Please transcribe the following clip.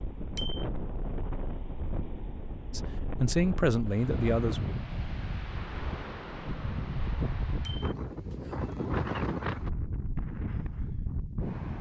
and seeing presently that the others